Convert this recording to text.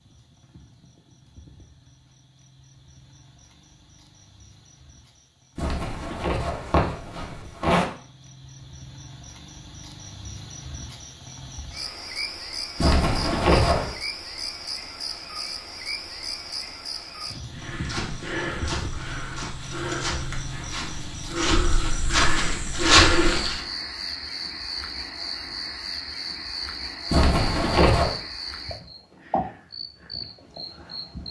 (no speech)